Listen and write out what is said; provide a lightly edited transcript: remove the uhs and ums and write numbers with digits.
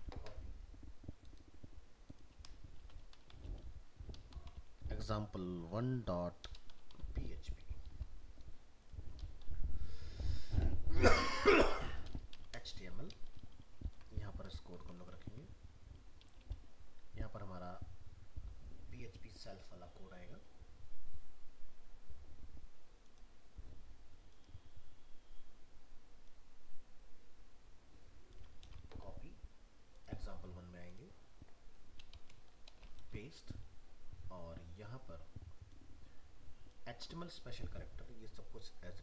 example1.php. HTML यहाँ पर इस कोड को हम लोग रखेंगे, यहाँ पर हमारा PHP सेल्फ वाला कोड आएगा। कॉपी example1 में आएंगे, पेस्ट, और यहाँ पर HTML स्पेशल कैरेक्टर, ये सब कुछ